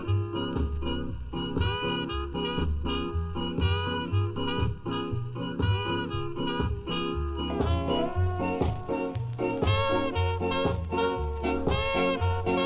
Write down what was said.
(no speech)